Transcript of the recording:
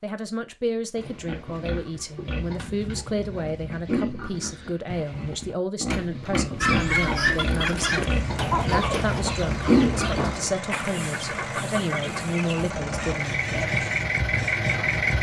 They had as much beer as they could drink while they were eating, and when the food was cleared away they had a cup apiece of good ale, which the oldest tenant present, standing up, gave Madam's head, and after that was drunk, they were expected to set off homewards. At any rate, no more liquor was given them.